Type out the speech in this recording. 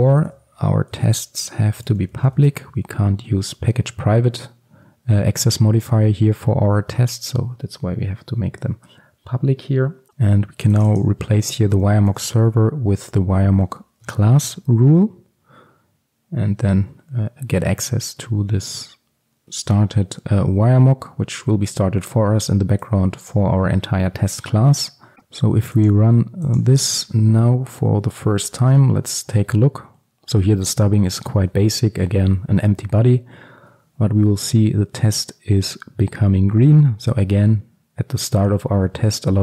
Or our tests have to be public. We can't use package private access modifier here for our tests, so that's why we have to make them public here. And we can now replace here the WireMock server with the WireMock class rule, and then get access to this started WireMock, which will be started for us in the background for our entire test class. So if we run this now for the first time, let's take a look. So here the stubbing is quite basic, again an empty body, but we will see the test is becoming green. So again, at the start of our test, a lot